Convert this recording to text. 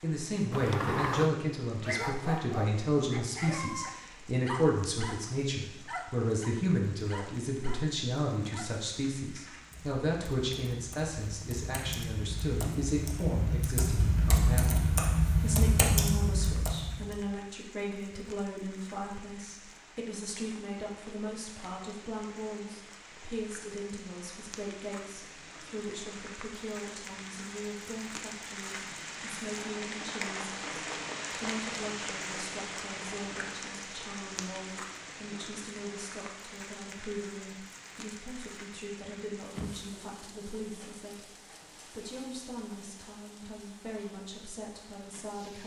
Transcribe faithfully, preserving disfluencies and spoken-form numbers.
In the same way, the angelic intellect is perfected by intelligent species in accordance with its nature, whereas the human intellect is in potentiality to such species. Now that which in its essence is actually understood is a form existing in calm matter. This Nick got a normal switch and an electric radiator glowed in the fireplace. It was a street made up for the most part of blank walls, pierced at intervals with great gates, through which looked the peculiar tongues of real burnt factories and smoking little chimneys. The note of luxury was struck by the exorbitant charm wall, in which Mister Hill was stopped to regard approvingly. It is perfectly true that I did not mention the fact to the police, I said. But you understand, Miss Tarleton, I was very much upset by the sad